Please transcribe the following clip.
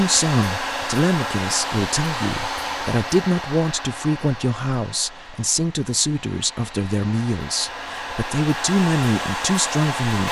son, Telemachus, will tell you that I did not want to frequent your house and sing to the suitors after their meals, but they were too many and too strong for me